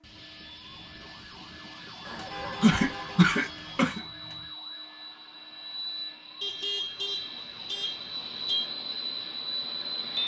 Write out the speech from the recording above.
(no speech)